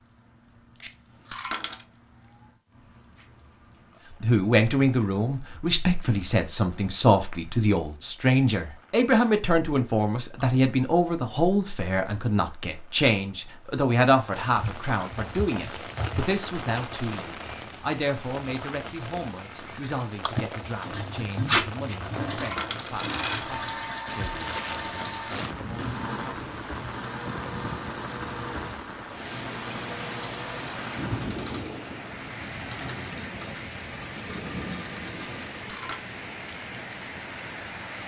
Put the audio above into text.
who, entering the room, respectfully said something softly to the old stranger. Abraham returned to inform us that he had been over the whole fare and could not get change, though he had offered £0.50 for doing it, but this was now too late. I therefore made directly homewards, resolving to get the draft changed into money on my friend as fast as possible.